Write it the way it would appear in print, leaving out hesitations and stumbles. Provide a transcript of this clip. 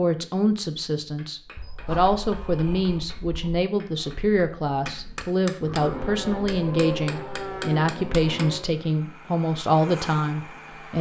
for its own subsistence, but also for the means which enabled the superior class to live without personally engaging in occupations taking almost all the time